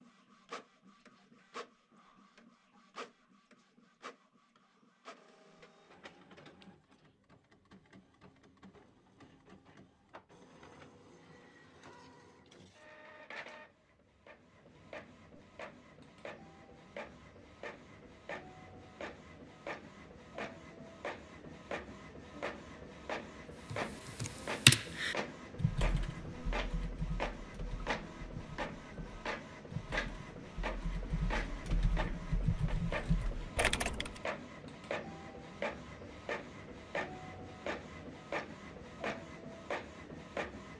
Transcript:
(no speech)